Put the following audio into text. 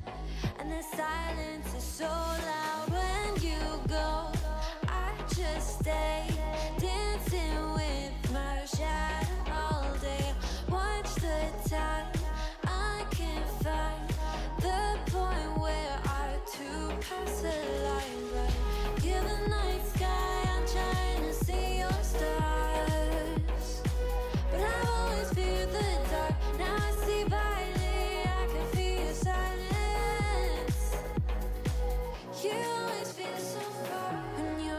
and the silence is so loud when you go. I just stay dancing with my shadow all day. Watch the time, I can't find the point where our two paths align. But you're the night sky, I'm trying to see your stars, but I've always feared the dark. Now I see brightly, I can feel your silence. You always feel so far when you're